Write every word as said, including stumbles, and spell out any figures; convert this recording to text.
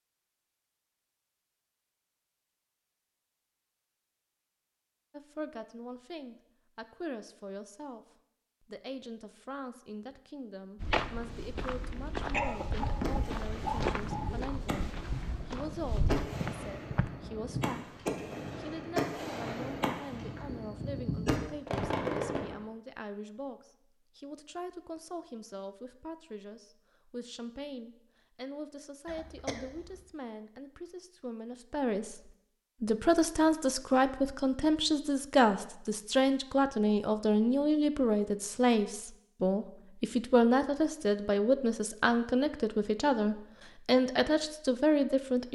I've forgotten one thing. A cuirass for yourself. The agent of France in that kingdom must be equal to much more than the ordinary treasures of an envoy. He was old, he said. He was fat. He did not even earn the honor of living on potatoes and whiskey among the Irish bogs. He would try to console himself with partridges, with champagne, and with the society of the richest men and prettiest women of Paris. The Protestants described with contemptuous disgust the strange gluttony of their newly liberated slaves, for, if it were not attested by witnesses unconnected with each other, and attached to very different